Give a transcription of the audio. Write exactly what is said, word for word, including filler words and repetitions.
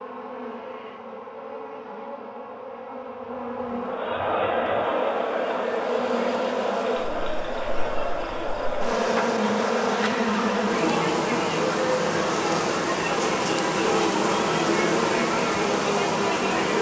(no speech)